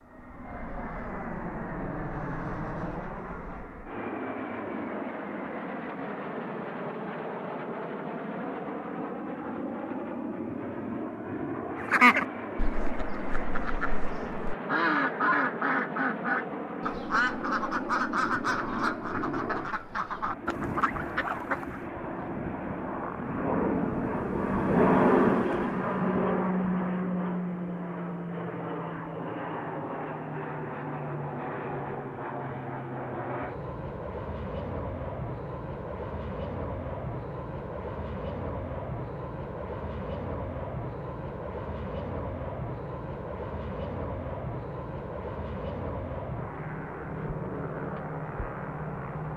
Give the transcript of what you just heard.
(no speech)